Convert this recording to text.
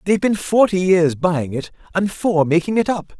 They've been 40 years buying it and 4 making it up.